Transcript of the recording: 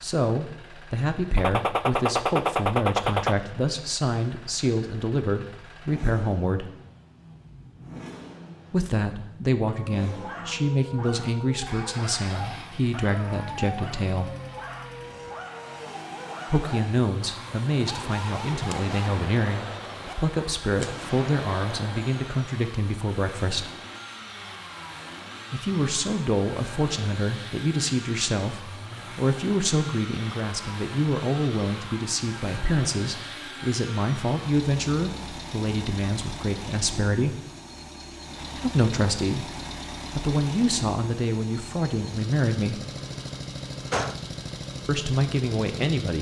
So, the happy pair, with this hopeful marriage contract thus signed, sealed, and delivered, repair homeward. With that, they walk again, she making those angry spurts in the sand, he dragging that dejected tail. Hokey and Nones, amazed to find how intimately they know Veneering, pluck up spirit, fold their arms, and begin to contradict him before breakfast. If you were so dull a fortune hunter that you deceived yourself, or if you were so greedy and grasping that you were overwilling to be deceived by appearances, is it my fault, you adventurer? The lady demands with great asperity. Have no trustee, but the one you saw on the day when you fraudulently married me. First to my giving away anybody